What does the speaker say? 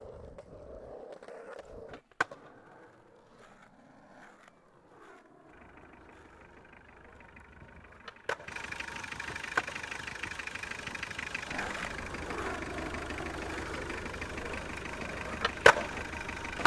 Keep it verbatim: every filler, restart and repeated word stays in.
(no speech)